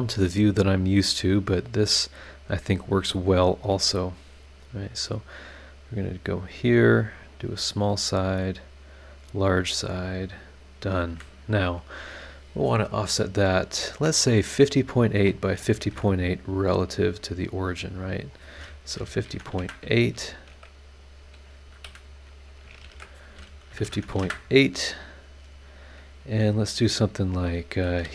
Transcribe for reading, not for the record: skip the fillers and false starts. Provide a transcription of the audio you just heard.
to the view that I'm used to, but this I think works well also. Right, so we're going to go here, do a small side, large side, done. Now we'll want to offset that, let's say 50.8 by 50.8 relative to the origin, right? So 50.8, 50.8, and let's do something like